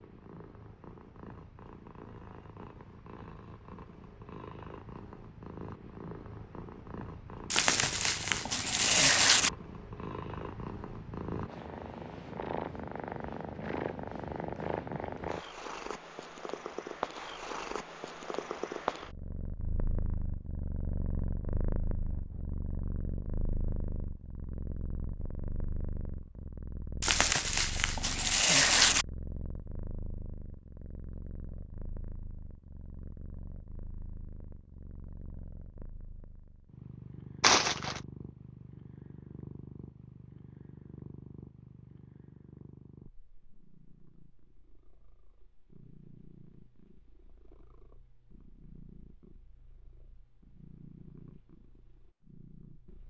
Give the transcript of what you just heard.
(no speech)